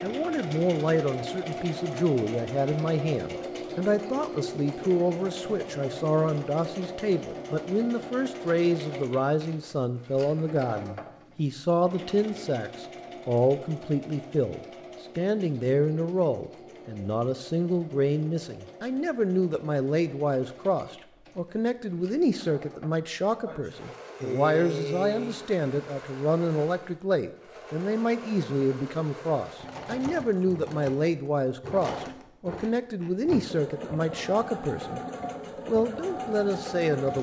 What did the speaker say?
I wanted more light on a certain piece of jewelry I had in my hand, and I thoughtlessly threw over a switch I saw on Darcy's table. But when the first rays of the rising sun fell on the garden, he saw the tin sacks all completely filled, standing there in a row, and not a single grain missing. I never knew that my laid wires crossed, or connected with any circuit that might shock a person. The wires, as I understand it, are to run an electric lathe, and they might easily have become crossed. I never knew that my laid wires crossed, or connected with any circuit that might shock a person. Well, don't let us say another